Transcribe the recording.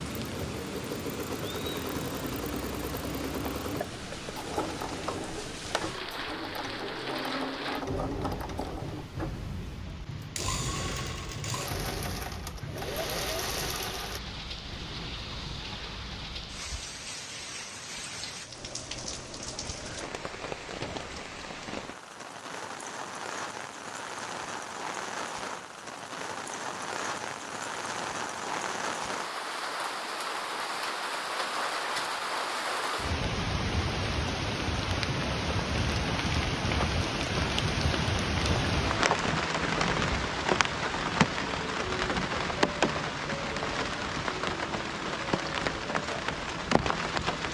(no speech)